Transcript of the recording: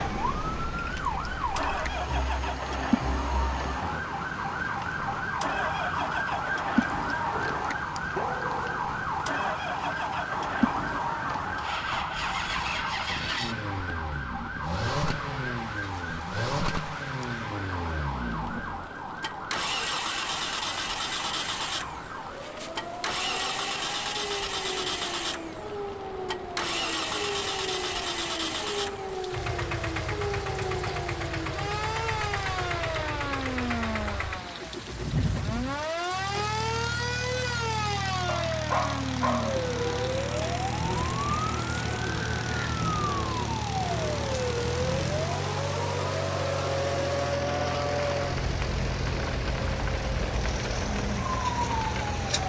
(no speech)